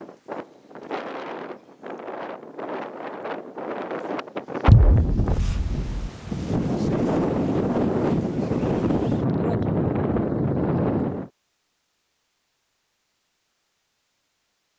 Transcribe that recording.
(no speech)